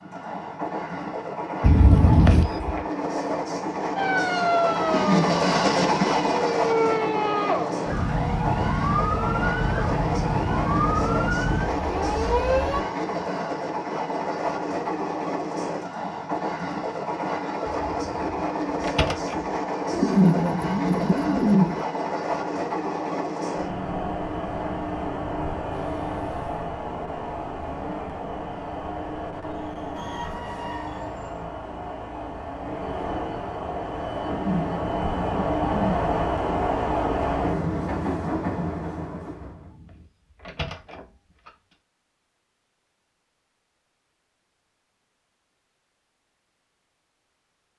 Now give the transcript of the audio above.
(no speech)